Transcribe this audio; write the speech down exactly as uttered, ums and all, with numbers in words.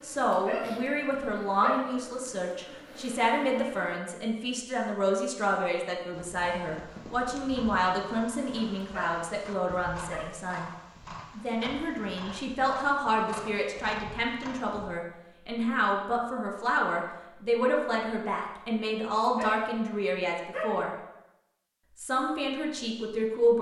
So, weary with her long and useless search, she sat amid the ferns and feasted on the rosy strawberries that grew beside her, watching meanwhile the crimson evening clouds that glowed around the setting sun. Then in her dream she felt how hard the spirits tried to tempt and trouble her, and how, but for her flower, they would have led her back and made all dark and dreary as before. Some fanned her cheek with their cool